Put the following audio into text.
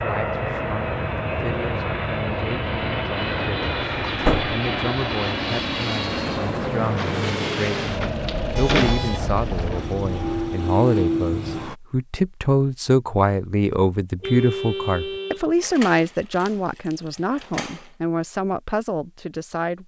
derived from videos comparing Dave Grohl's old fiddles and the drummer boy kept time when he strummed and made a great note. Nobody even saw the little boy in holiday clothes who tiptoed so quietly over the beautiful carpet. Felice surmised that John Watkins was not home and was somewhat puzzled to decide